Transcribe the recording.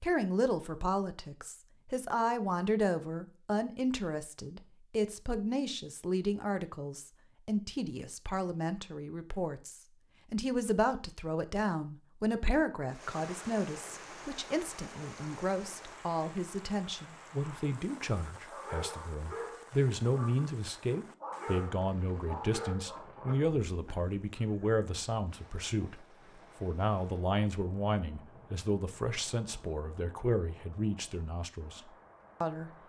Caring little for politics, his eye wandered over, uninterested, its pugnacious leading articles and tedious parliamentary reports, and he was about to throw it down when a paragraph caught his notice, which instantly engrossed all his attention. "What if they do charge?" asked the girl. "There is no means of escape?" They had gone no great distance when the others of the party became aware of the sounds of pursuit, for now the lions were whining as though the fresh scent spore of their quarry had reached their nostrils.